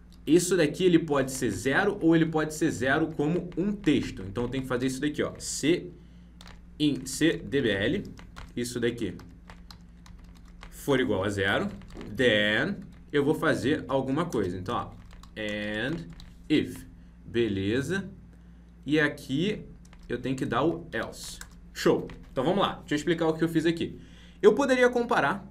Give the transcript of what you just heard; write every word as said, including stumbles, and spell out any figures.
Isso daqui ele pode ser zero ou ele pode ser zero como um texto. Então eu tenho que fazer isso daqui, ó, se em cdbl, isso daqui for igual a zero, then eu vou fazer alguma coisa. Então, ó, and if, beleza. E aqui eu tenho que dar o else. Show. Então vamos lá, deixa eu explicar o que eu fiz aqui. Eu poderia comparar